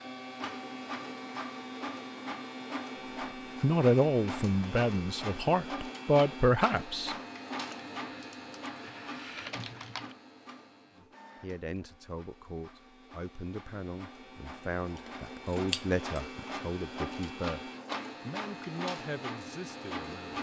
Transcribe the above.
Not at all from badness of heart, but perhaps. He had entered Talbot Court, opened a panel, and found that old letter that told of Dicky's birth. Man could not have existed on Earth